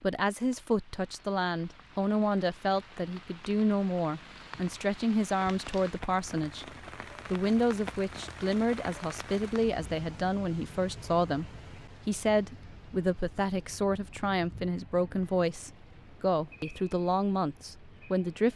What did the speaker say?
But as his foot touched the land, Onawandah felt that he could do no more, and stretching his arms toward the parsonage, the windows of which glimmered as hospitably as they had done when he first saw them, he said, with a pathetic sort of triumph in his broken voice, "Go through the long months, when the drift